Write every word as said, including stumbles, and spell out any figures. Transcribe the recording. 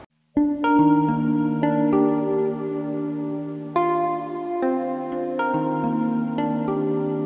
(no speech)